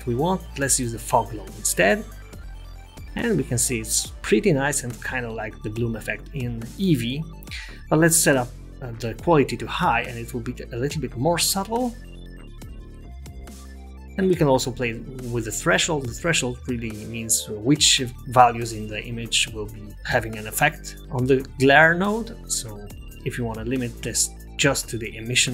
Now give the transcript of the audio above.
If we want, let's use the fog glow instead. And we can see it's pretty nice and kind of like the bloom effect in Eevee. But let's set up the quality to high and it will be a little bit more subtle. And we can also play with the threshold. The threshold really means which values in the image will be having an effect on the glare node. So if you want to limit this just to the emission